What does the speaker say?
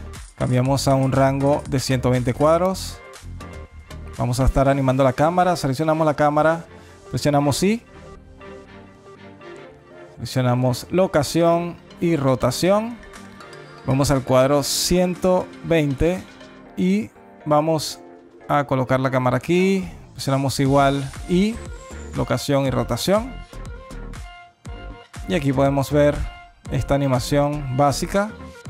Cambiamos a un rango de 120 cuadros. Vamos a estar animando la cámara. Seleccionamos la cámara. Presionamos I. Seleccionamos locación y rotación. Vamos al cuadro 120 y vamos a colocar la cámara aquí. Presionamos igual I, locación y rotación. Y aquí podemos ver esta animación básica